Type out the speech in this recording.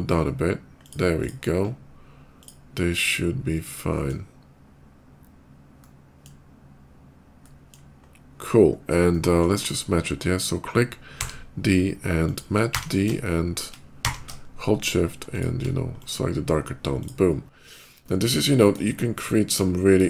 Down a bit. There we go. This should be fine. Cool. And let's just match it here. So click D and match D and hold shift and, you know, select the darker tone. Boom. And this is, you know, you can create some really